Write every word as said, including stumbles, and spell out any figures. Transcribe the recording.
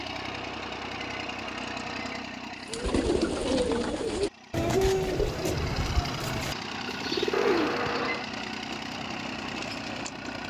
(no speech)